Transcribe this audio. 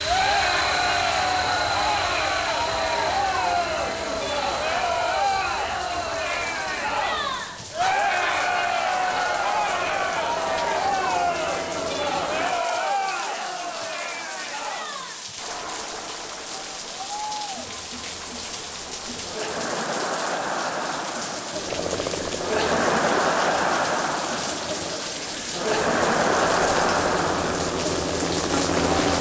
(no speech)